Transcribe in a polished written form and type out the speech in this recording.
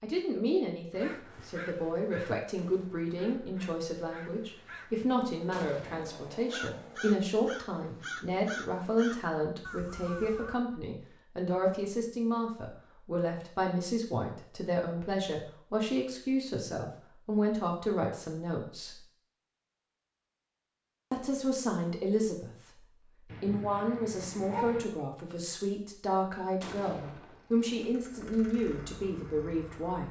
"I didn't mean anything," said the boy, reflecting good breeding in choice of language, if not in manner of transportation. In a short time, Ned, Raffle and Talent, with Tavia for company, and Dorothy assisting Martha, were left by Mrs. White to their own pleasure, while she excused herself and went off to write some notes. The letters were signed Elizabeth. In one was a small photograph of a sweet, dark-eyed girl, whom she instantly knew to be the bereaved wife.